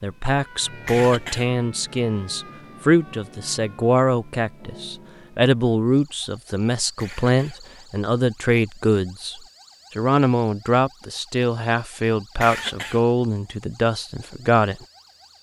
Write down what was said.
Their packs bore tanned skins, fruit of the saguaro cactus, edible roots of the mescal plant, and other trade goods. Geronimo dropped the still half-filled pouch of gold into the dust and forgot it.